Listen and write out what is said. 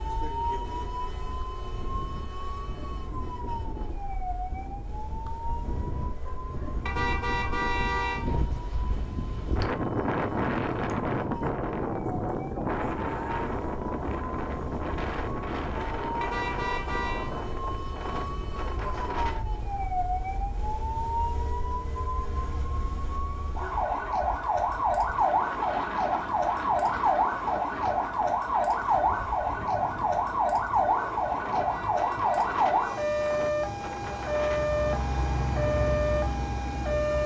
(no speech)